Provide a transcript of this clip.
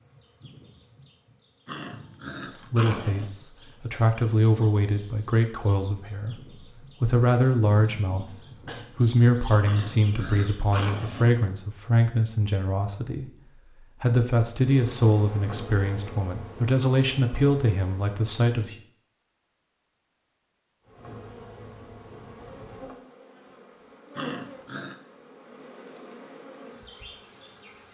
Little face, attractively overweighted by great coils of hair, with a rather large mouth, whose mere parting seemed to breathe upon you the fragrance of frankness and generosity, had the fastidious soul of an experienced woman. Her desolation appealed to him like the sight of